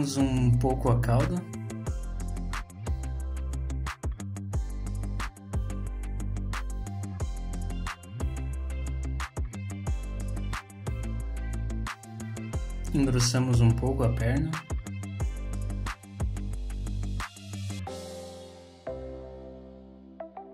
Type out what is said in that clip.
um pouco a cauda. Engrossamos um pouco a perna.